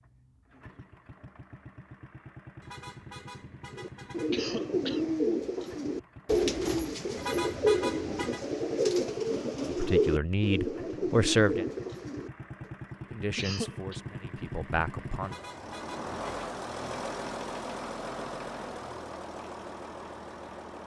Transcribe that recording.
Particular need or served in conditions forced many people back upon